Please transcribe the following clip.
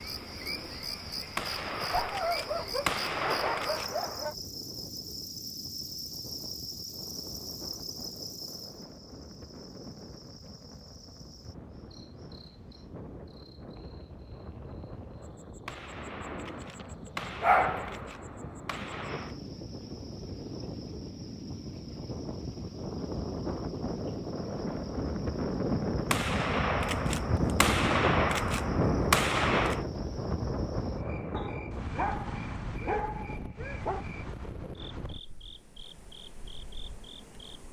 (no speech)